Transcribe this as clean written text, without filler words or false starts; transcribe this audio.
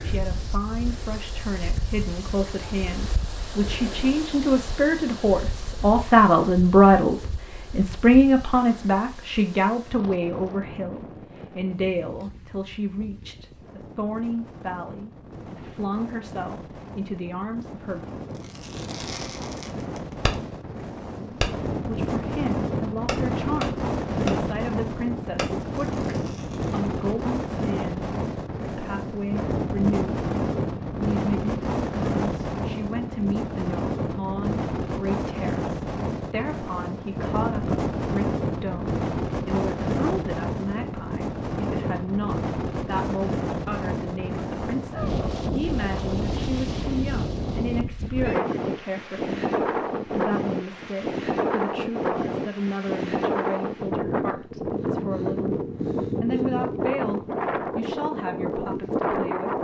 She had a fine fresh turnip hidden close at hand, which she changed into a spirited horse, all saddled and bridled, and springing upon its back she galloped away over hill and dale till she reached the thorny valley, and flung herself into the arms of her beloved, which for him had lost their charms in the sight of the princess's footprints on the golden sand. The pathway renewed these magnificent gardens, she went to meet the gnome upon a great terrace. Thereupon he caught up a great stone, and would have hurled it at the magpie, if it had not that moment uttered the name of the princess. He imagined that she was too young and inexperienced to care for him, but that was a mistake, for the truth was that another image already filled her heart as for a little. And then without fail you shall have your puppets to play with,